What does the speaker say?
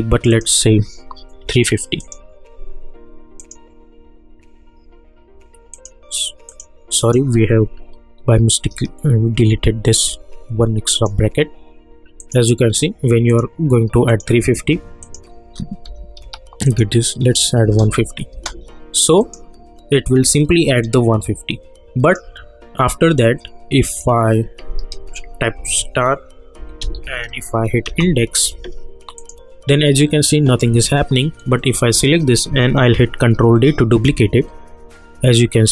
but let's say 350. Sorry, we have by mistake deleted this one extra bracket. As you can see, when you are going to add 350, get this, let's add 150. So it will simply add the 150, but after that, if I type star and if I hit index, then as you can see nothing is happening. But if I select this and I'll hit Ctrl D to duplicate it, as you can